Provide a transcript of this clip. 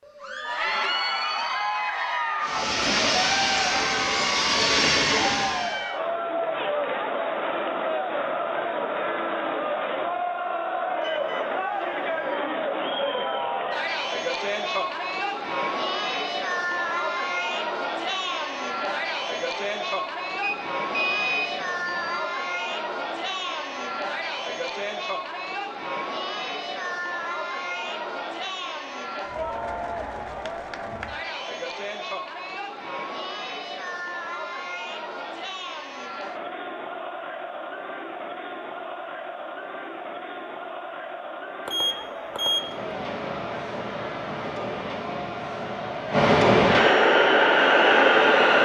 (no speech)